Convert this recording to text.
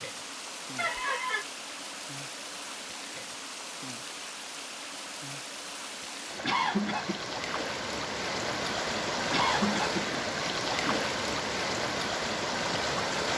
(no speech)